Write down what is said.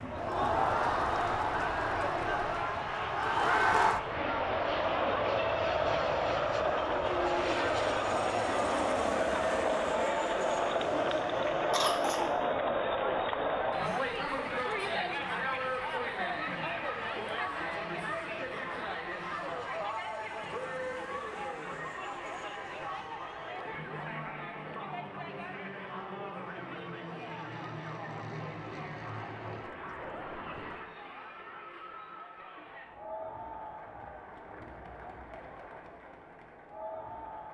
(no speech)